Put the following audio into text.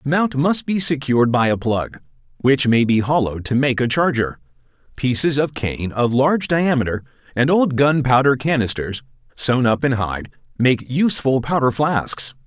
Mount must be secured by a plug, which may be hollowed to make a charger. Pieces of cane of large diameter and old gunpowder canisters, sewn up in hide, make useful powder flasks.